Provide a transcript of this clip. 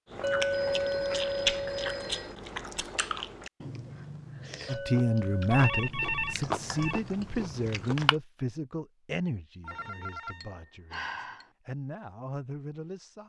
and Rheumatic succeeded in preserving the physical energy for his debaucheries, and now the riddle is solved.